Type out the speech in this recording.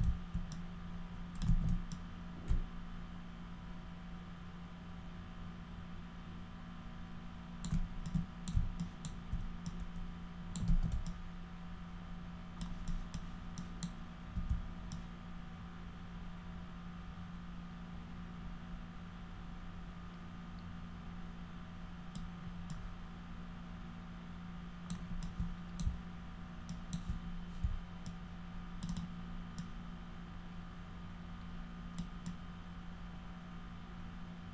(no speech)